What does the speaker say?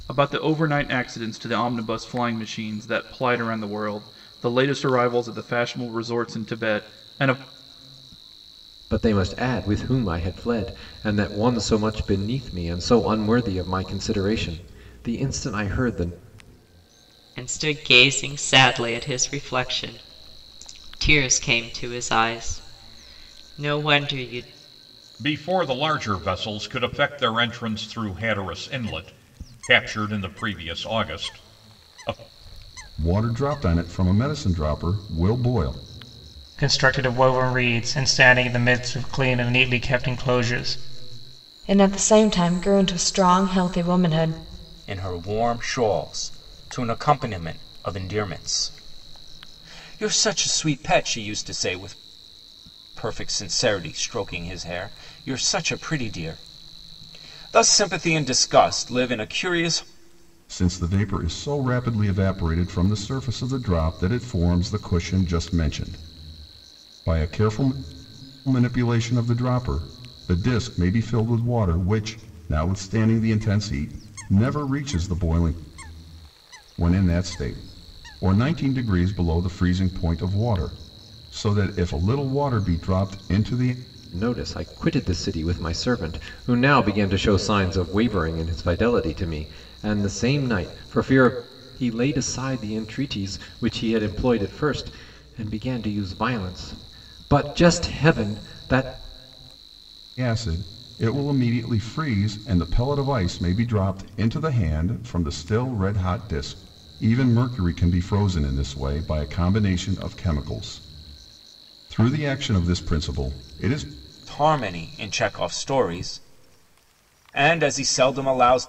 About the overnight accidents to the omnibus flying machines that plied around the world, the latest arrivals at the fashionable resorts in Tibet, and But they must add with whom I had fled, and that one so much beneath me and so unworthy of my consideration. The instant I heard them, and stood gazing sadly at his reflection. Tears came to his eyes. No wonder you'd... Before the larger vessels could effect their entrance through Hatteras Inlet, captured in the previous August, water dropped on it from a medicine dropper, Will Boyle. Constructed of woven reeds and standing in the midst of clean and neatly kept enclosures. And at the same time grew into a strong, healthy womanhood. In her warm shawls, to an accompaniment of endearments. "You're such a sweet pet," she used to say with perfect sincerity, stroking his hair. "You're such a pretty dear." Thus sympathy and disgust live in a curious... Since the vapor is so rapidly evaporated from the surface of the drop that it forms the cushion just mentioned. By a careful manipulation of the dropper, the disc may be filled with water which, notwithstanding the intense heat, never reaches the boiling when in that state, or 19 degrees below the freezing point of water, so that if a little water be dropped into the... Notice I quitted the city with my servant, who now began to show signs of wavering in his fidelity to me, and the same night, for fear of... he laid aside the entreaties which he had employed at first, and began to use violence. But just heaven, that... acid, it will immediately freeze, and the pellet of ice may be dropped into the hand from the still red-hot disc. Even mercury can be frozen in this way by a combination of chemicals. Through the action of this principle, it is... harmony in Chekhov's stories, and as he seldom allows